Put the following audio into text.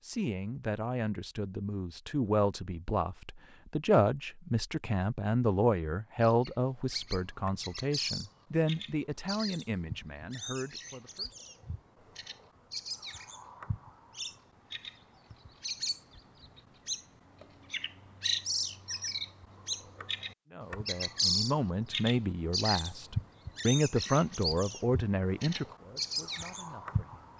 Seeing that I understood the moves too well to be bluffed, the judge, Mr. Camp, and the lawyer held a whispered consultation. Then the Italian image man heard for the first... Know that any moment may be your last. Ring at the front door of ordinary intercourse was not enough for him.